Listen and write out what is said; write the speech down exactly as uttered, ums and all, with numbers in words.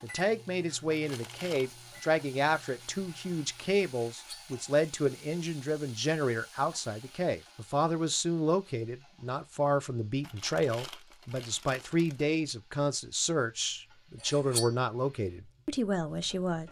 The tank made its way into the cave, dragging after it two huge cables, which led to an engine-driven generator outside the cave. The father was soon located, not far from the beaten trail, but despite three days of constant search, the children were not located. Pretty well where she was.